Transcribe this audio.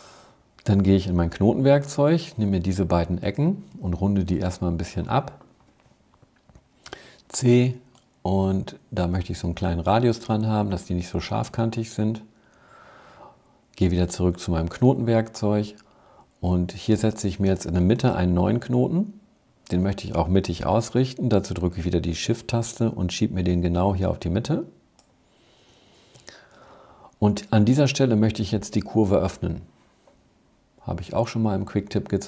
Dann gehe ich in mein Knotenwerkzeug, nehme mir diese beiden Ecken und runde die erstmal ein bisschen ab. C, und da möchte ich so einen kleinen Radius dran haben, dass die nicht so scharfkantig sind. Gehe wieder zurück zu meinem Knotenwerkzeug und hier setze ich mir jetzt in der Mitte einen neuen Knoten. Den möchte ich auch mittig ausrichten. Dazu drücke ich wieder die Shift-Taste und schiebe mir den genau hier auf die Mitte. Und an dieser Stelle möchte ich jetzt die Kurve öffnen. Habe ich auch schon mal im Quicktip gezeigt.